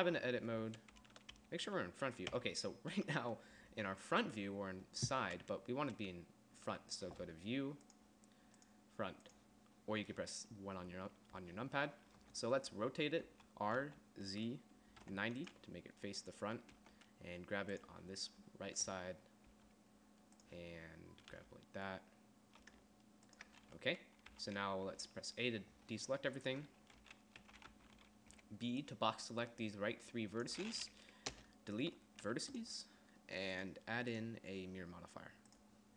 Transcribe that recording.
in edit mode. Make sure we're in front view. Okay, so right now in our front view, we're in side, but we want to be in front. So go to view, front, or you can press 1 on your numpad. So let's rotate it RZ 90 to make it face the front, and grab it on this right side, and grab it like that. Okay, so now let's press A to deselect everything, B to box select these right 3 vertices, delete vertices, and add in a mirror modifier.